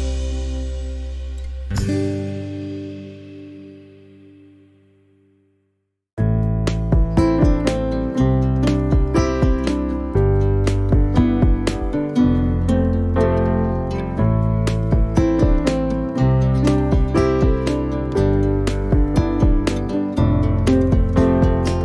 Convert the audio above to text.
(no speech)